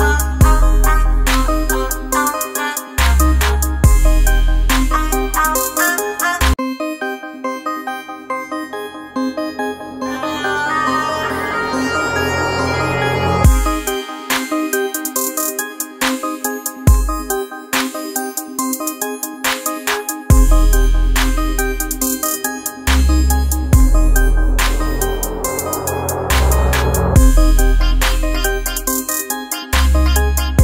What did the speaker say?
(no speech)